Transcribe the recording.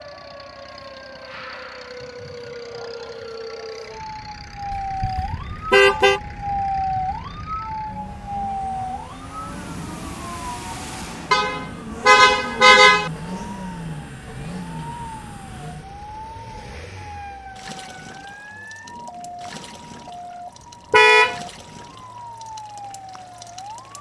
(no speech)